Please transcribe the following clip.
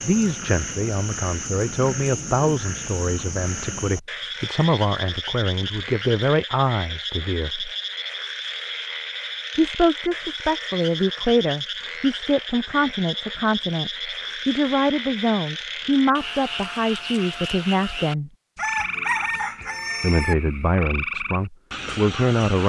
These gentry, on the contrary, told me 1,000 stories of antiquity that some of our antiquarians would give their very eyes to hear. He spoke disrespectfully of the equator. He skipped from continent to continent. He derided the zones. He mopped up the high seas with his napkin. Imitated Byron Sprung will turn out a